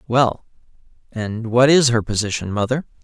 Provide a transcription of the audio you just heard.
Well, and what is her position, Mother?